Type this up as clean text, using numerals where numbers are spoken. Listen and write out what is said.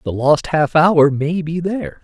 The lost half hour may be there.